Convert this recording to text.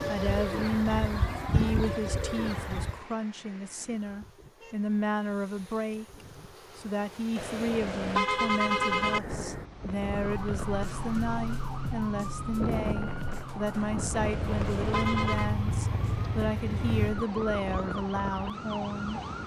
But every mouth he with his teeth was crunching the sinner in the manner of a brake, so that he 3 of them tormented thus. There it was less than night and less than day, so that my sight went a little in advance, so that I could hear the blare of a loud horn.